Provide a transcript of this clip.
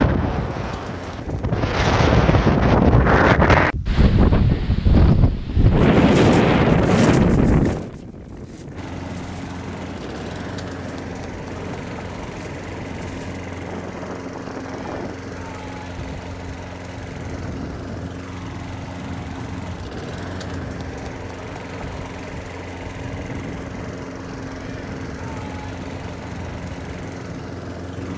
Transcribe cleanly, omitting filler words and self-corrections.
(no speech)